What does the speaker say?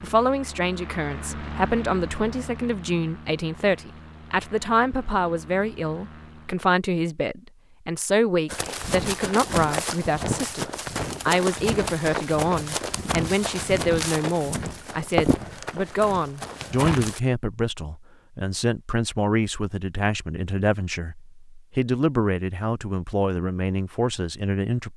The following strange occurrence happened on the 22nd of June 1830. At the time Papa was very ill, confined to his bed, and so weak that he could not rise without assistance. I was eager for her to go on, and when she said there was no more, I said, "But go on." Joined to the camp at Bristol, and sent Prince Maurice with a detachment into Devonshire. He deliberated how to employ the remaining forces in an enterprise